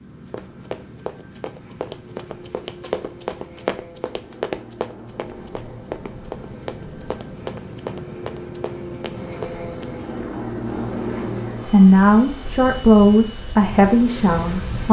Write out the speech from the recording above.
And now Sharp blows a heavy shower.